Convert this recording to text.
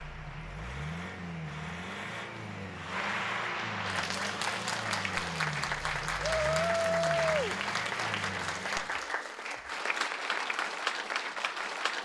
(no speech)